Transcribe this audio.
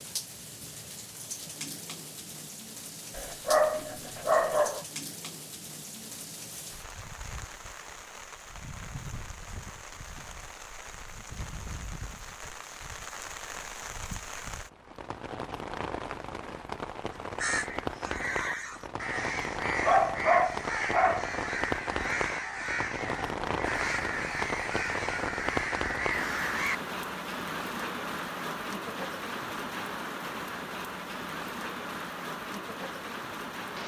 (no speech)